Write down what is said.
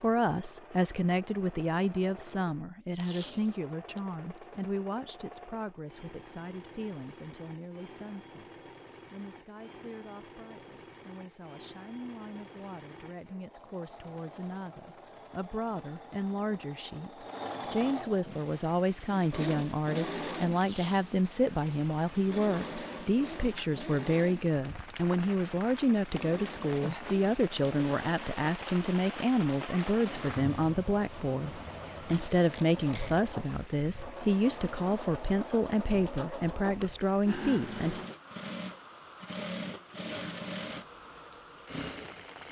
For us, as connected with the idea of summer, it had a singular charm, and we watched its progress with excited feelings until nearly sunset, when the sky cleared off brightly, and we saw a shining line of water directing its course towards another, a broader and larger sheet. James Whistler was always kind to young artists and liked to have them sit by him while he worked. These pictures were very good, and when he was large enough to go to school, the other children were apt to ask him to make animals and birds for them on the blackboard. Instead of making a fuss about this, he used to call for pencil and paper and practice drawing feet